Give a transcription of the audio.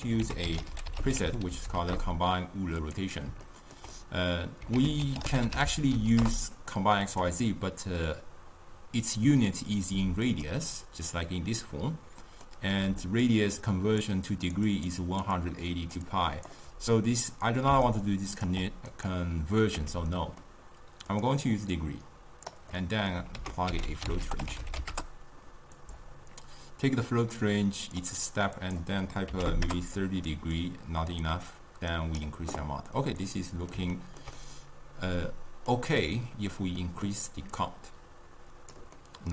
use a preset which is called a combine Euler rotation. We can actually use combine XYZ, but its unit is in radius, just like in this form, and radius conversion to degree is 180 to pi. So this, I do not want to do this conversion, so no. I'm going to use degree and then plug a float range. Take the float range, it's a step, and then type maybe 30 degree, not enough, then we increase the amount. Okay, this is looking okay if we increase the count.